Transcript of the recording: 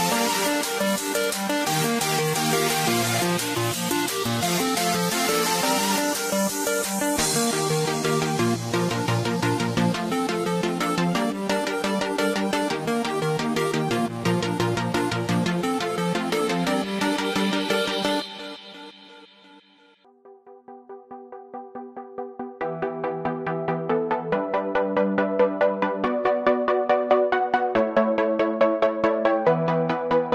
(no speech)